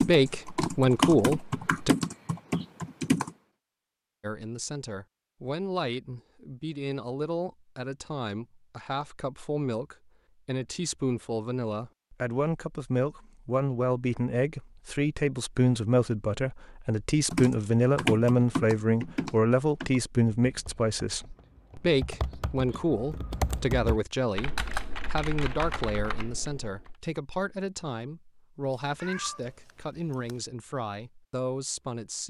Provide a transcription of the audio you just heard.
Bake, when cool, in the center. When light, beat in a little at a time, a half cupful milk and a teaspoonful vanilla. Add 1 cup of milk, 1 well-beaten egg, 3 tablespoons of melted butter, and a teaspoon of vanilla or lemon flavoring, or a level teaspoon of mixed spices. Bake, when cool, together with jelly, having the dark layer in the center. Take a part at a time, roll 1/2 inch thick, cut in rings and fry those spun at